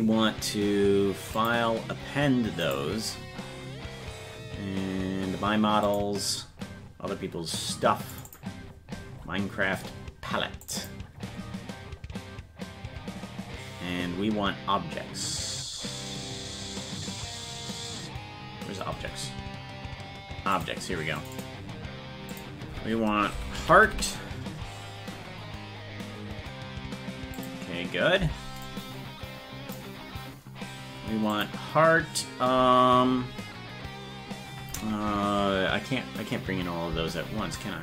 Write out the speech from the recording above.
want to file append those, and my models, other people's stuff, Minecraft palette, and we want objects. Where's the objects? Objects, here we go. We want heart. Okay, good. We want heart. I can't bring in all of those at once, can I?